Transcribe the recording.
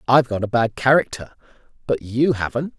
I've got a bad character, but you haven't.